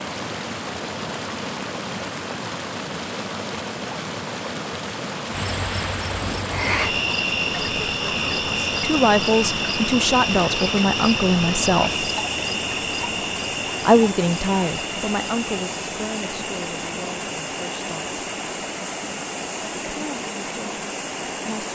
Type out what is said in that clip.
2 rifles and 2 shot belts were for my uncle and myself. I was getting tired, but my uncle was staring straight at a wall from the first start. The clearing grew dark, and I